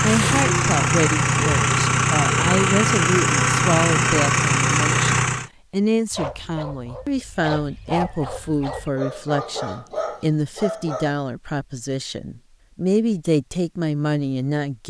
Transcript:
My heart felt ready to burst, but I resolutely swallowed back my emotion and answered calmly. We found ample food for reflection in the $50 proposition. Maybe they'd take my money and not